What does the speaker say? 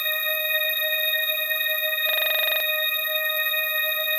(no speech)